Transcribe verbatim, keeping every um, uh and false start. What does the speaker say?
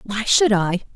Why should I?